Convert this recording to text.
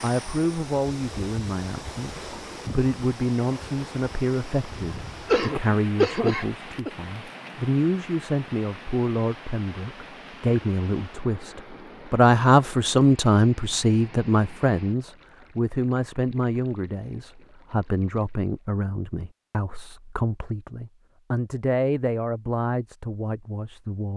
I approve of all you do in my absence, but it would be nonsense and appear affected to carry your scruples too far. The news you sent me of poor Lord Pembroke gave me a little twist, but I have for some time perceived that my friends, with whom I spent my younger days, have been dropping around me, house completely, and today they are obliged to whitewash the wall.